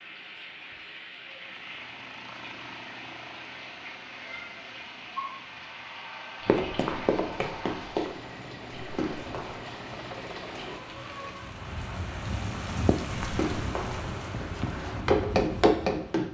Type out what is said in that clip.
(no speech)